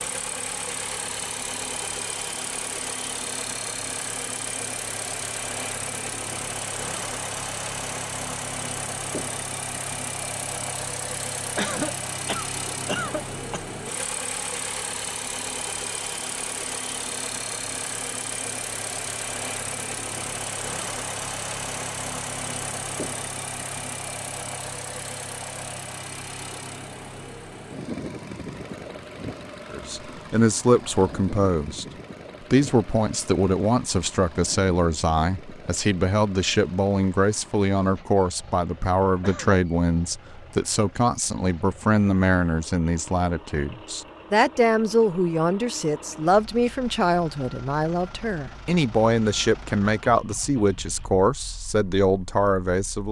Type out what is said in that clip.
And his lips were composed. These were points that would at once have struck a sailor's eye, as he beheld the ship bowling gracefully on her course by the power of the trade winds that so constantly befriend the mariners in these latitudes. That damsel who yonder sits loved me from childhood, and I loved her. Any boy in the ship can make out the Sea Witch's course, said the old tar evasively.